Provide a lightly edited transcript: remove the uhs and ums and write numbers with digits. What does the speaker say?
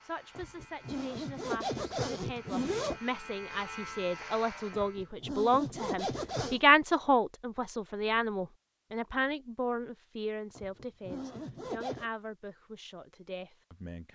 Such was the situation of matters when the peddler, missing, as he said, a little doggie which belonged to him, began to halt and whistle for the animal. In a panic born of fear and self-defence, young Averbuch was shot to death.